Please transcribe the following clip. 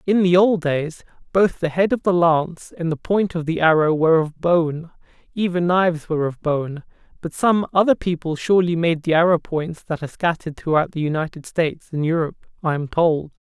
In the old days, both the head of the lance and the point of the arrow were of bone. Even knives were of bone, but some other people surely made the arrow points that are scattered throughout the United States and Europe, I am told.